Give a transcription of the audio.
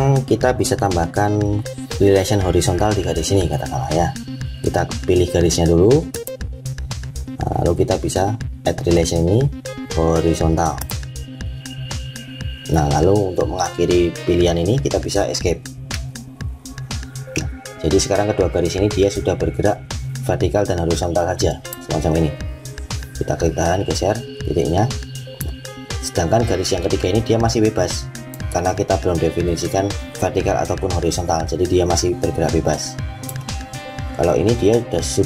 kita bisa tambahkan relation horizontal di garis ini katakanlah ya. Kita pilih garisnya dulu, lalu kita bisa add relation ini horizontal. Nah, lalu untuk mengakhiri pilihan ini kita bisa escape. Nah, jadi sekarang kedua garis ini dia sudah bergerak vertikal dan horizontal saja semacam ini. Kita klik kanan, geser titiknya. Sedangkan garis yang ketiga ini dia masih bebas karena kita belum definisikan vertikal ataupun horizontal, jadi dia masih bergerak bebas. Kalau ini dia sudah